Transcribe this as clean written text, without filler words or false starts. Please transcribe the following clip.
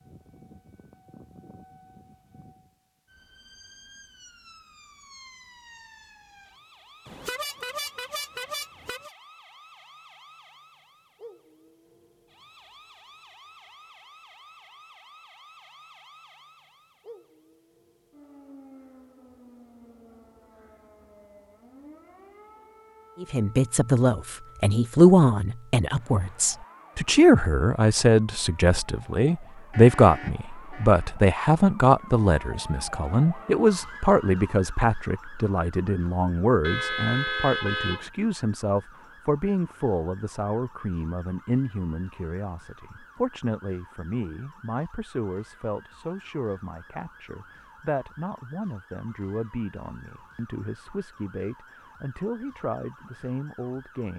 Gave him bits of the loaf, and he flew on and upwards. To cheer her, I said suggestively, "They've got me, but they haven't got the letters, Miss Cullen." It was partly because Patrick delighted in long words, and partly to excuse himself for being full of the sour cream of an inhuman curiosity. Fortunately for me, my pursuers felt so sure of my capture that not one of them drew a bead on me into his whiskey bait until he tried the same old game